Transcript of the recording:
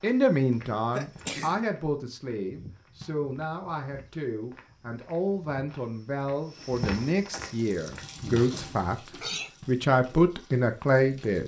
In the meantime, I had bought a slave, so now I had two, and all went on well for the next year. Goat's fat, which I put in a clay dish.